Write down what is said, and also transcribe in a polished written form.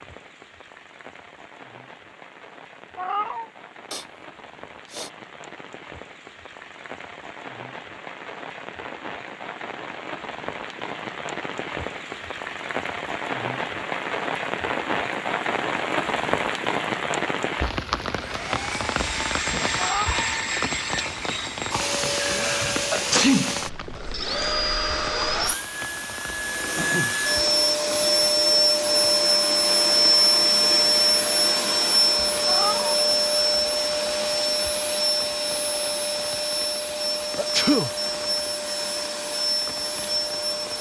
(no speech)